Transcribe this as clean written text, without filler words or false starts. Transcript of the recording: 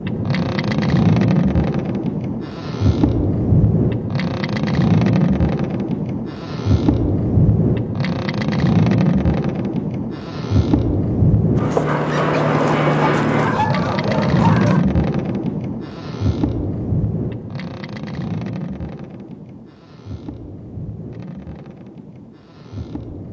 (no speech)